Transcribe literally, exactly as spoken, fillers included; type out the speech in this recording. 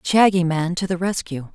Shaggy Man to the rescue.